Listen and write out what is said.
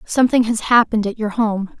Something has happened at your home.